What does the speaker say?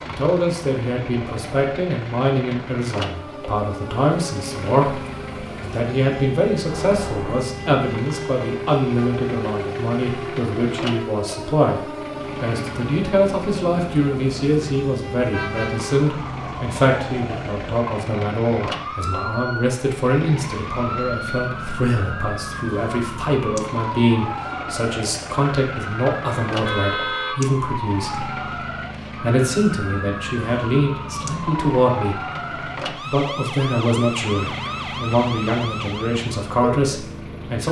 Told us that he had been prospecting and mining in Arizona part of the time since the war, and that he had been very successful was evidenced by the unlimited amount of money with which he was supplied. As to the details of his life during these years, he was very reticent. In fact, he did not talk of them at all. As my arm rested for an instant upon her, I felt a thrill pass through every fibre of my being, such as contact with no other mortal had even produced. And it seemed to me that she had leaned slightly toward me, but of that I was not sure. Among the younger generations of Carters,